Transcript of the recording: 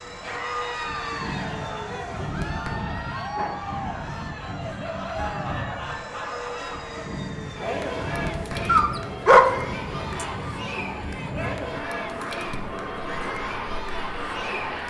(no speech)